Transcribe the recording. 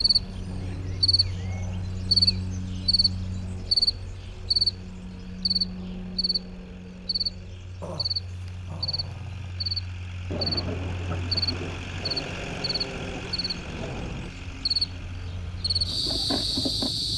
(no speech)